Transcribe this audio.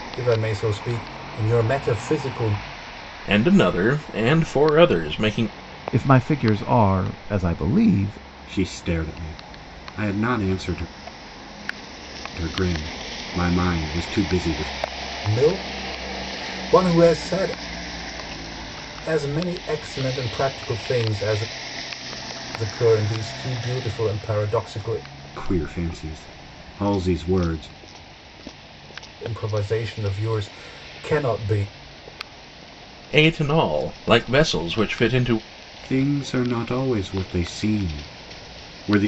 if I may so speak, in your metaphysical... And another, and 4 others, making... If my figures are, as I believe... She stared at me. I had not answered her grin. My mind was too busy with... Mill? One who has said as many excellent and practical things as occur in these 2 beautiful and paradoxical... Queer fancies. Halsey's words. Improvisation of yours cannot be. 8 in all, like vessels which fit into... Things are not always what they seem.